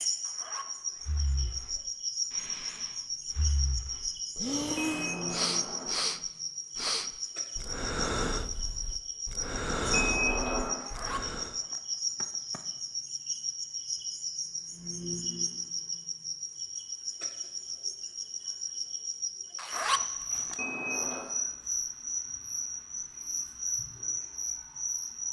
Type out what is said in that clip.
(no speech)